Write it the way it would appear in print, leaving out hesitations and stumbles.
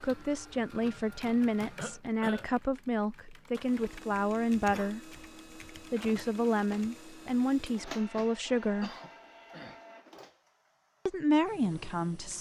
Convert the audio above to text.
Cook this gently for 10 minutes and add a cup of milk thickened with flour and butter, the juice of a lemon, and 1 teaspoonful of sugar. Didn't Marion come to